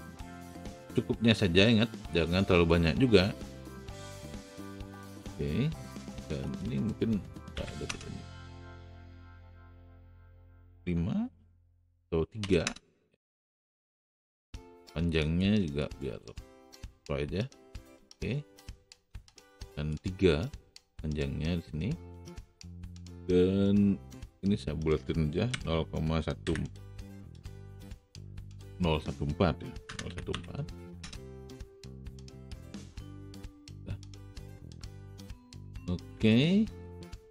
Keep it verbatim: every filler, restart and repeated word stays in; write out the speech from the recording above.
Cukupnya saja, ingat jangan terlalu banyak juga. Oke, dan ini mungkin tak ada ini lima atau tiga. Panjangnya juga biar sesuai aja. Oke, dan tiga panjangnya di sini, dan ini saya buletin aja nol koma satu nol satu empat ya, nol satu empat. Nah. Oke,